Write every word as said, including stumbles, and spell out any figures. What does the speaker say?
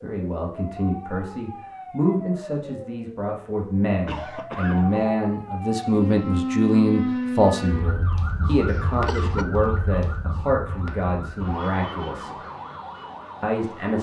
Very well, continued Percy. Movements such as these brought forth men, and the man of this movement was Julian Felsenburgh. He had accomplished a work that, apart from God, seemed miraculous. Emissary